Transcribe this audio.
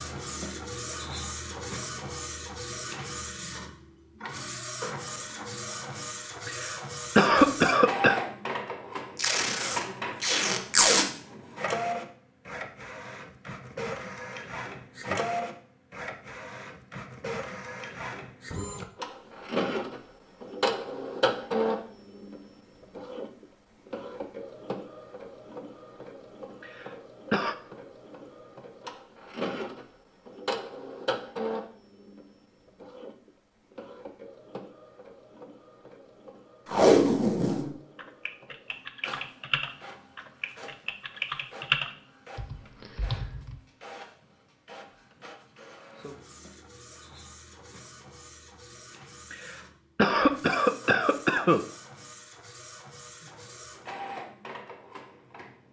(no speech)